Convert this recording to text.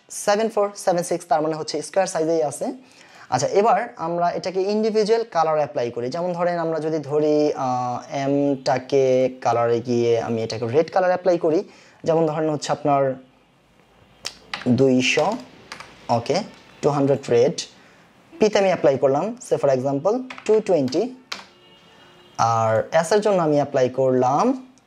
7476 তার মানে হচ্ছে স্কয়ার সাইজেই আছে। আচ্ছা এবার আমরা এটাকে ইন্ডিভিজুয়াল কালার অ্যাপ্লাই করি। যেমন ধরেন আমরা যদি ধরি এমটাকে কালারে গিয়ে আমি এটাকে রেড কালার অ্যাপ্লাই করি, যেমন ধরেন হচ্ছে আপনার 200 ওকে 200 রেড, পিতে আমি অ্যাপ্লাই করলাম সে ফর এক্সাম্পল 220, আর এস এর জন্য আমি অ্যাপ্লাই করলাম